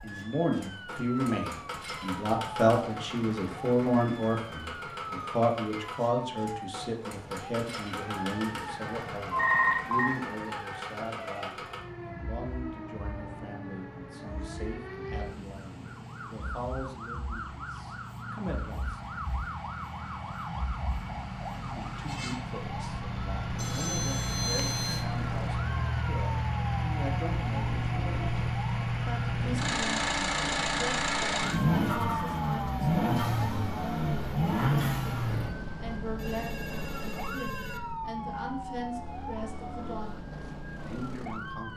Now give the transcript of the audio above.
In the morning he remained, and Lot felt that she was a forlorn orphan, which caused her to sit with her head under a wing for several hours, brooding over her sad lot, and longing to join her family in some safe and happy land, where fowls live in peace. Come at once. And 2 deep throats said Lot. When they went to bed in the farmhouse on the hill, he had drunk no which way. But this and were glad and the unfenced rest of the dawn.